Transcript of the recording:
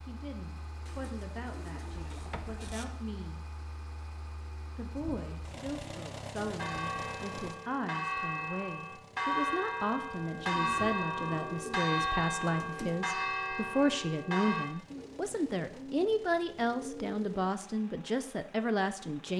He didn't. It wasn't about that, Jim. It was about me. The boy still spoke sullenly, with his eyes turned away. It was not often that Jimmy said much of that mysterious past life of his, before she had known him. Wasn't there anybody else down to Boston but just that everlasting Jane?